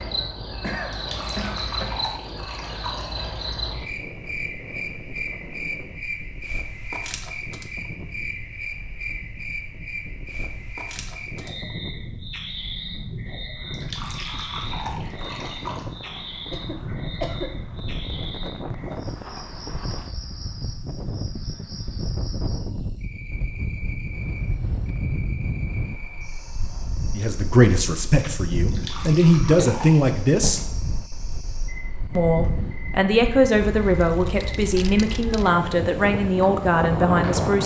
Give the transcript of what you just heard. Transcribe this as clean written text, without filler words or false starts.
He has the greatest respect for you, and then he does a thing like this? More, and the echoes over the river were kept busy mimicking the laughter that rang in the old garden behind the spruce